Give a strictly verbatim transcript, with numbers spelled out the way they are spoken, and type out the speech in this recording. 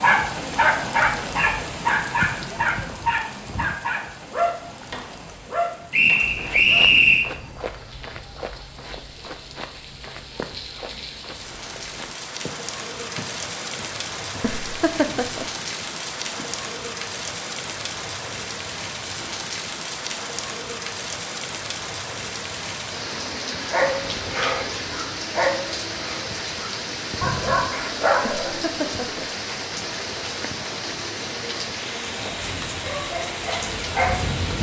(no speech)